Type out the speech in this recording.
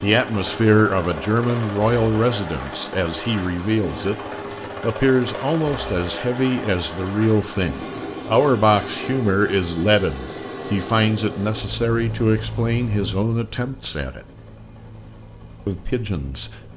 The atmosphere of a German royal residence, as he reveals it, appears almost as heavy as the real thing. Auerbach's humor is leaden. He finds it necessary to explain his own attempts at it. With pigeons,